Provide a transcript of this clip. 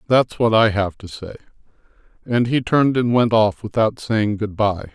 That's what I have to say." And he turned and went off without saying goodbye.